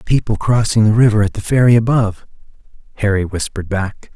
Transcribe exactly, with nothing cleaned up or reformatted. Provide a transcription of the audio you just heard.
"People crossing the river at the ferry above," Harry whispered back.